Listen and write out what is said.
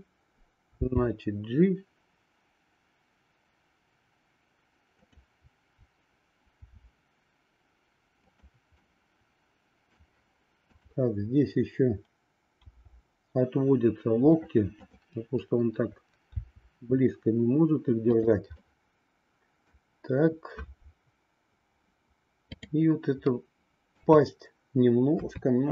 значит G так, здесь еще отводятся локти, потому что он так близко не может их держать. Так, и вот эту пасть немножко